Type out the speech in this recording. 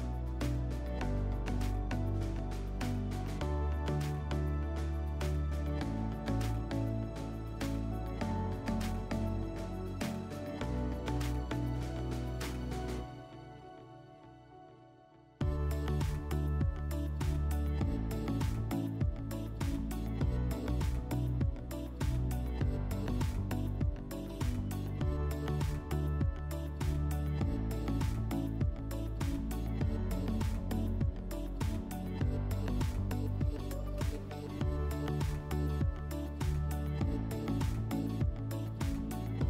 (no speech)